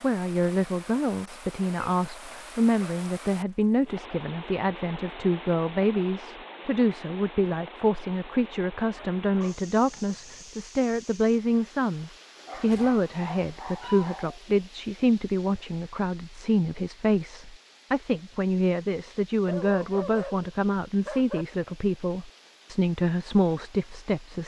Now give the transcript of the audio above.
"Where are your little girls?" Bettina asked, remembering that there had been notice given of the advent of 2 girl babies. To do so would be like forcing a creature accustomed only to darkness to stare at the blazing sun. She had lowered her head, but through her dropped lids she seemed to be watching the crowded scene of his face. "I think, when you hear this, that you and Gerd will both want to come out and see these little people," listening to her small, stiff steps as